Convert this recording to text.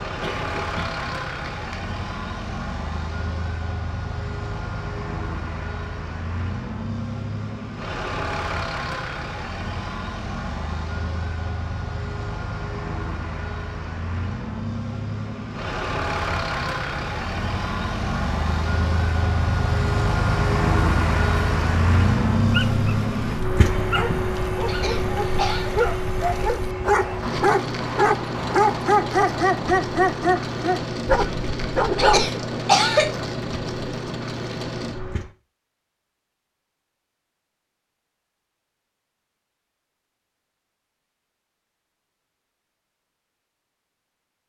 (no speech)